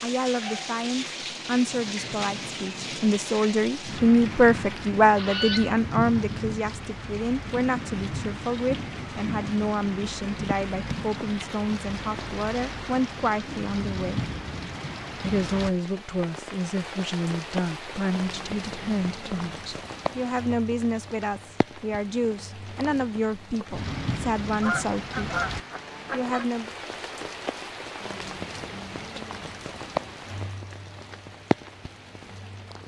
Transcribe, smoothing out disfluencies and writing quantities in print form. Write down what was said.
I love the science, answered this polite speech, and the soldiery, who knew perfectly well that the unarmed ecclesiastic within were not to be trifled with, and had no ambition to die by coping stones and hot water, went quietly on their way. It has always looked to us as if vision in the dark, by an agitated hand to it. You have no business with us. We are Jews, and none of your people, said one sulky. You have no...